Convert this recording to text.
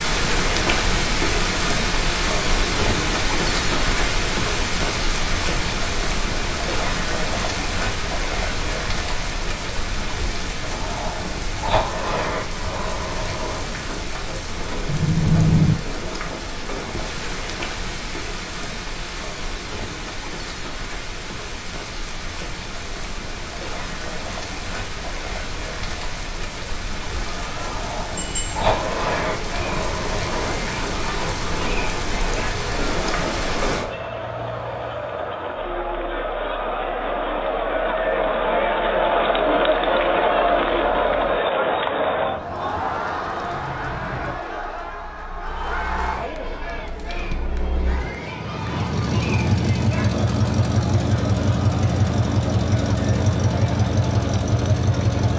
(no speech)